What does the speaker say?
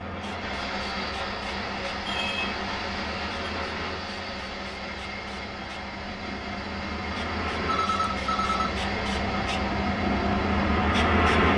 (no speech)